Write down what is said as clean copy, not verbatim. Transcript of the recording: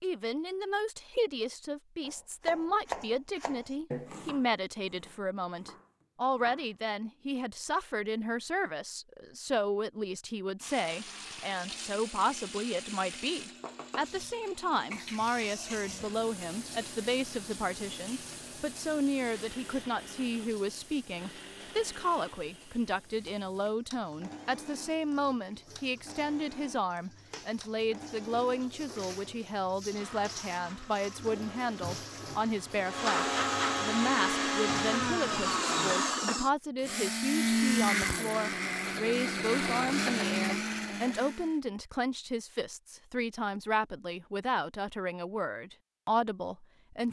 Even in the most hideous of beasts, there might be a dignity. He meditated for a moment. Already, then, he had suffered in her service, so at least he would say, and so possibly it might be. At the same time, Marius heard below him, at the base of the partition, but so near that he could not see who was speaking, this colloquy, conducted in a low tone. At the same moment, he extended his arm and laid the glowing chisel which he held in his left hand by its wooden handle on his bare flesh. The mask with ventriloquist's voice deposited his huge key on the floor, raised both arms in the air, and opened and clenched his fists 3 times rapidly without uttering a word. Audible, and